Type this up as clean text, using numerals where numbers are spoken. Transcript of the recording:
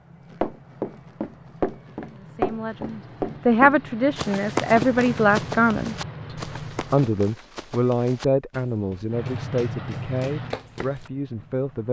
the same legend. They have a tradition as to everybody's last garment. Under them were lying dead animals in every state of decay, refuse and filth of